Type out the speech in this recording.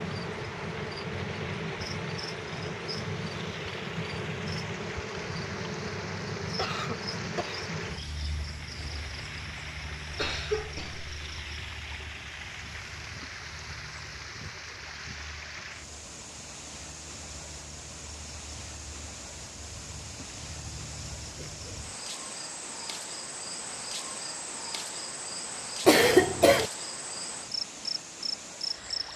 (no speech)